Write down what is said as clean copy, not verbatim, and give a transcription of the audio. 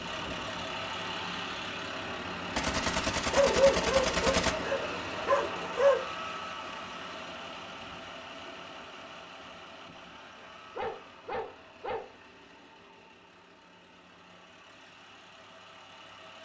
(no speech)